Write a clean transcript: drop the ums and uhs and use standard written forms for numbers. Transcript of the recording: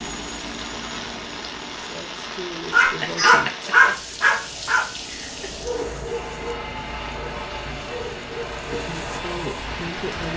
Let's do